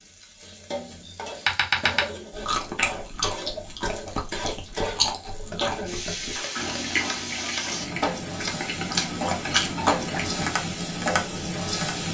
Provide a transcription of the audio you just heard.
(no speech)